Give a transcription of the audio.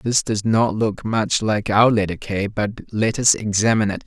This does not look much like our letter K, but let us examine it.